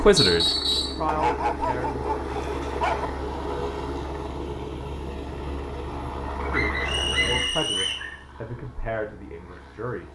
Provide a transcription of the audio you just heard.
Inquisitors. Trial prepared. Prejudice had been compared to the English jury.